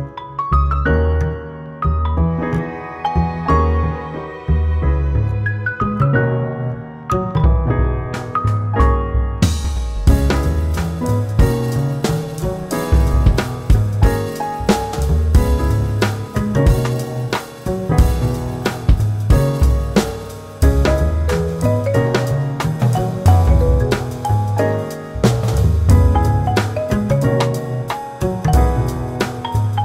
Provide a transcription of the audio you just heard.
(no speech)